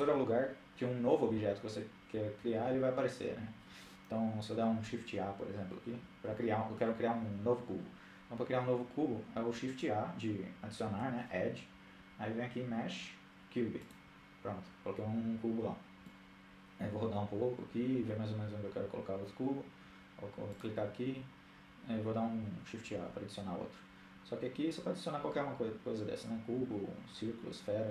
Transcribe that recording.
for um lugar que um novo objeto que você quer criar, ele vai aparecer, né? Então, se eu der um Shift A, por exemplo, aqui, eu quero criar um novo cubo. Então, para criar um novo cubo, é o Shift A de adicionar, né? Add. Aí vem aqui Mesh Cube. Pronto, coloquei um cubo lá. Aí vou rodar um pouco aqui, ver mais ou menos onde eu quero colocar outro cubo. Vou clicar aqui, aí vou dar um Shift A para adicionar outro. Só que aqui você pode adicionar qualquer uma coisa dessa, né? Cubo, círculo, esfera.